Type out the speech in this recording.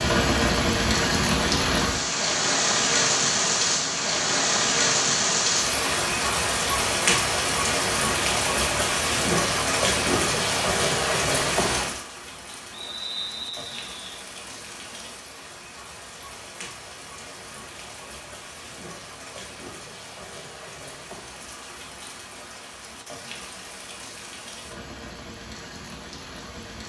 (no speech)